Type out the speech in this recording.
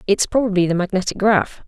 It's probably the magnetic graph.